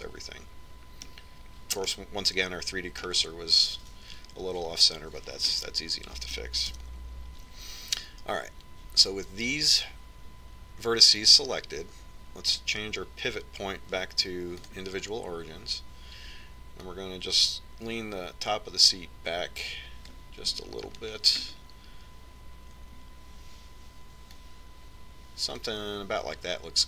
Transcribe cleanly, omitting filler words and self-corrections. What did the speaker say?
everything. Of course, once again, our 3D cursor was a little off center, but that's easy enough to fix. Alright, so with these vertices selected, let's change our pivot point back to individual origins, and we're going to just lean the top of the seat back just a little bit. Something about like that looks